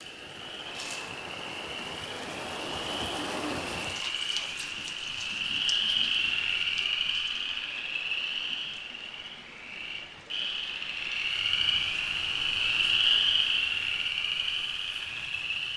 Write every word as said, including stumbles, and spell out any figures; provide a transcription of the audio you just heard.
(no speech)